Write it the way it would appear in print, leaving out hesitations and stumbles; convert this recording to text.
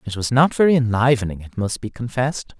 It was not very enlivening, it must be confessed.